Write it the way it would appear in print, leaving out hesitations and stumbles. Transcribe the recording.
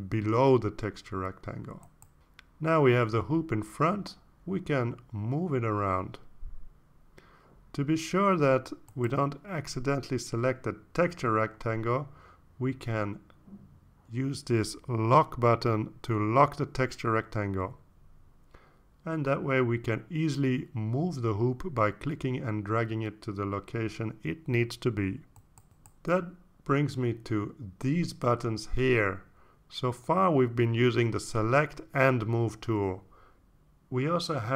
below the texture rectangle. Now we have the hoop in front. We can move it around. To be sure that we don't accidentally select the texture rectangle, we can use this lock button to lock the texture rectangle. And that way we can easily move the hoop by clicking and dragging it to the location it needs to be. That brings me to these buttons here. So far we've been using the Select and Move tool. We also have